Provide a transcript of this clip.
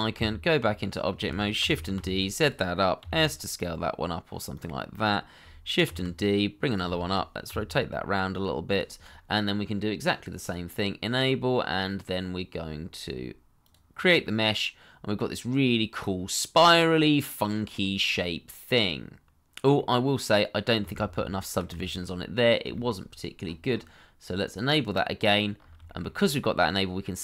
icon, go back into object mode, Shift and D, Z that up, S to scale that one up or something like that, Shift and D, bring another one up, let's rotate that round a little bit, and then we can do exactly the same thing, enable, and then we're going to create the mesh, and we've got this really cool spirally funky shape thing. Oh, I will say I don't think I put enough subdivisions on it there, it wasn't particularly good, so let's enable that again, and because we've got that enabled we can